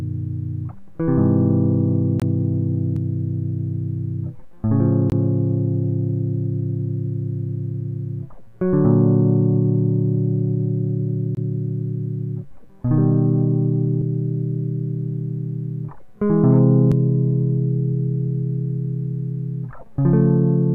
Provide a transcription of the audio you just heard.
(no speech)